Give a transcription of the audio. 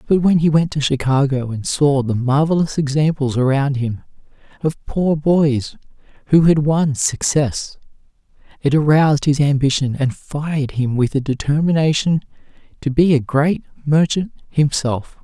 But when he went to Chicago and saw the marvelous examples around him of poor boys who had won success, it aroused his ambition and fired him with a determination to be a great merchant himself.